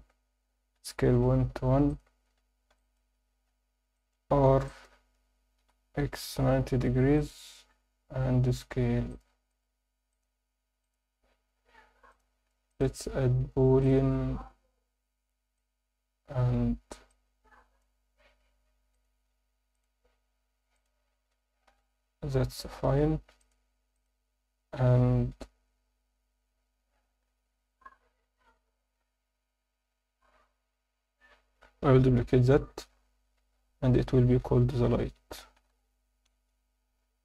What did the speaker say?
scale point 1 or x 90 degrees and scale. Let's add boolean and that's fine. And I will duplicate that and it will be called the light.